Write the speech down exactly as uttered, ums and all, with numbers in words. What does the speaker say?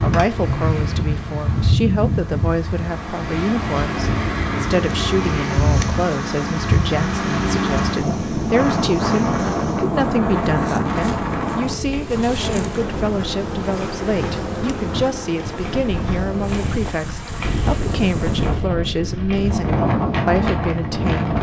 A rifle corps was to be formed. She hoped that the boys would have proper uniforms, instead of shooting in their old clothes, as Mister Jackson had suggested. There was Tewson. Could nothing be done about him? You see, the notion of good fellowship develops late. You could just see its beginning here among the prefects. Up at Cambridge it flourishes amazingly. Life had been a tame,